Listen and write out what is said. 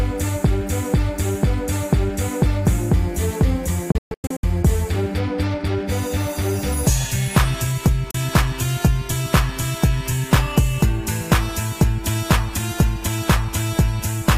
(no speech)